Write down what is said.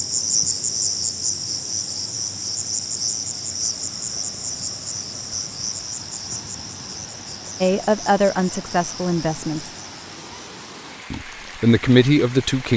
Of other unsuccessful investments. In the Committee of the Two Kingdoms